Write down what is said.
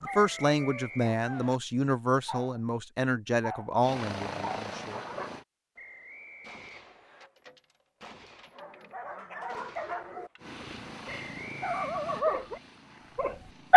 The first language of man, the most universal and most energetic of all languages, in short.